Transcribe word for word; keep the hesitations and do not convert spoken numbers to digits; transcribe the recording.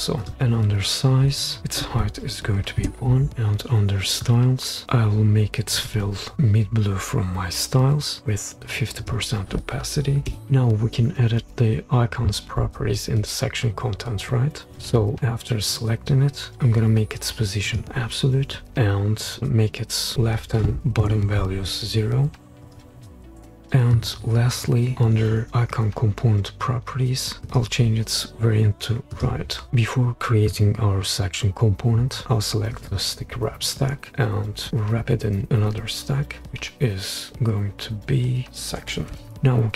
So, and under size, its height is going to be one, and under styles, I will make it fill mid blue from my styles with fifty percent opacity. Now we can edit the icon's properties in the section content, right? So after selecting it, I'm gonna make its position absolute and make its left and bottom values zero. And lastly, under icon component properties, I'll change its variant to right. Before creating our section component, I'll select the sticky wrap stack and wrap it in another stack, which is going to be section. Now we